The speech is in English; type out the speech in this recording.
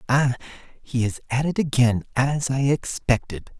He is at it again, as I expected.